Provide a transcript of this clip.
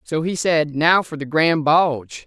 So he said, "Now for the grand bulge."